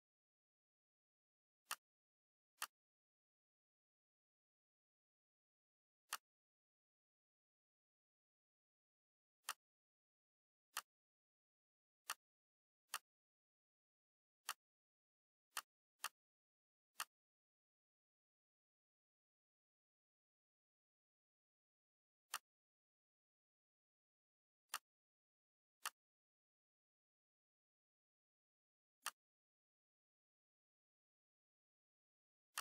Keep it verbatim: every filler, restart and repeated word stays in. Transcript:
(no speech)